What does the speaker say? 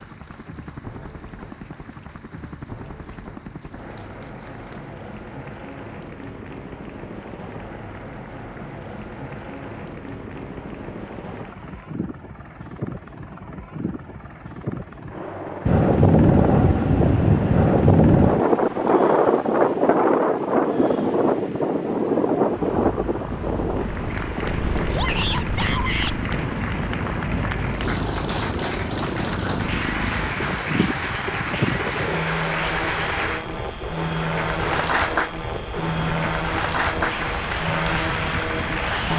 (no speech)